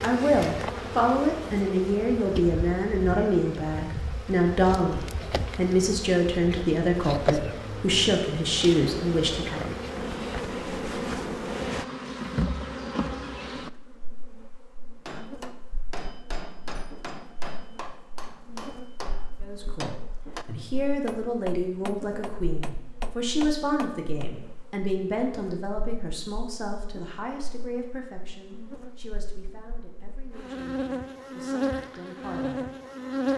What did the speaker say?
I will. Follow it, and in a year you'll be a man and not a meal bag. Now, darling. And Mrs. Joe turned to the other culprit, who shook in his shoes and wished he hadn't. Joe's court. But here the little lady ruled like a queen, for she was fond of the game, and being bent on developing her small self to the highest degree of perfection, she was to be found in every region, the subject and parlor.